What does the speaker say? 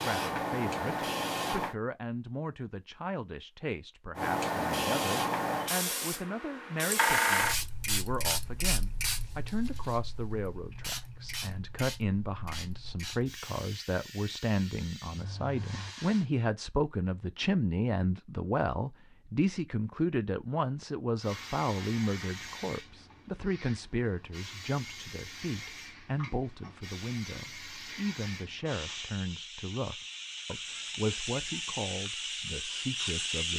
rather favorite, quicker and more to the childish taste, perhaps, than the other, and with another Merry Christmas, we were off again. I turned across the railroad tracks and cut in behind some freight cars that were standing on a siding. When he had spoken of the chimney and the well, Deasy concluded at once it was a foully murdered corpse. The three conspirators jumped to their feet and bolted for the window. Even the sheriff turned to look. Was what he called the secrets of the